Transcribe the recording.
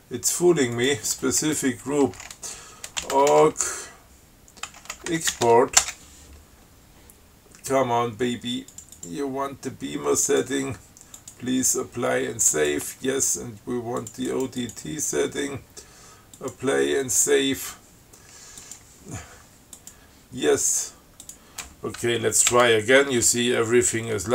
It's fooling me. Specific group org export. Come on, baby. You want the beamer setting. Please apply and save. Yes, and we want the ODT setting. Apply and save. Yes. Okay, let's try again. You see everything is